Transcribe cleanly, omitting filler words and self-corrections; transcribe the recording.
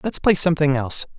Let's play something else.